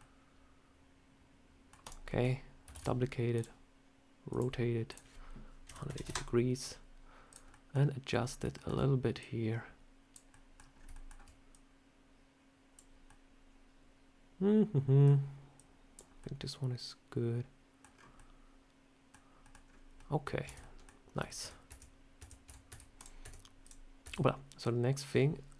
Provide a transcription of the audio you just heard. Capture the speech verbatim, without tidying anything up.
Okay, duplicate it, rotate it one hundred eighty degrees, and adjust it a little bit here. Mm-hmm. I think this one is good. Okay, nice. Well, so the next thing